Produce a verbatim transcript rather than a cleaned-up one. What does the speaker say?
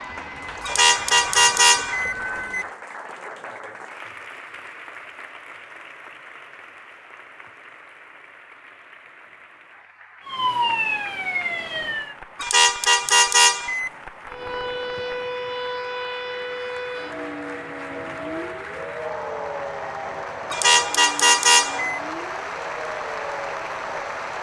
(no speech)